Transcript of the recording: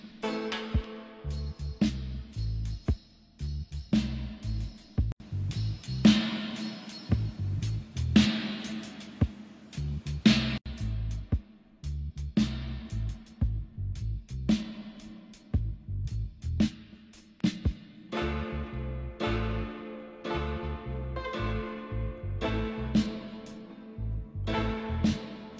(no speech)